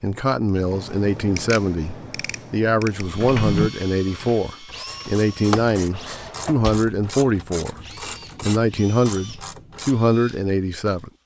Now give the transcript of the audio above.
in cotton mills in 1870. The average was 184. In 1890, 244. In 1900, 287.